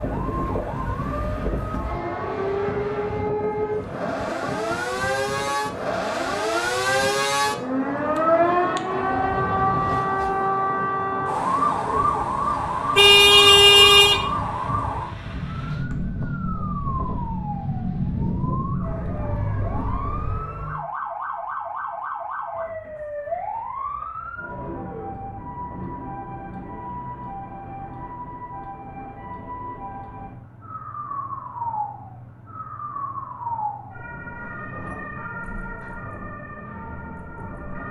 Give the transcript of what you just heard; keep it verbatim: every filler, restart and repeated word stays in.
(no speech)